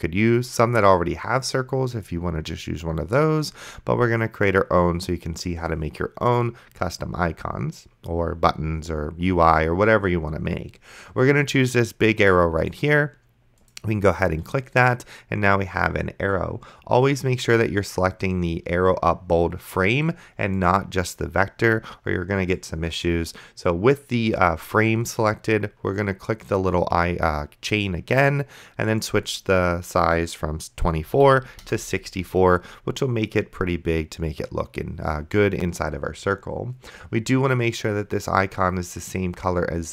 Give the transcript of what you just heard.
could use. Some that already have circles if you want to just use one of those, but we're going to create our own so you can see how to make your own custom icons or buttons or UI or whatever you want to make. We're going to choose this big arrow right here. We can go ahead and click that, and now we have an arrow. Always make sure that you're selecting the arrow up bold frame and not just the vector, or you're going to get some issues. So with the frame selected, we're going to click the little chain again, and then switch the size from 24 to 64, which will make it pretty big to make it look good inside of our circle. We do want to make sure that this icon is the same color as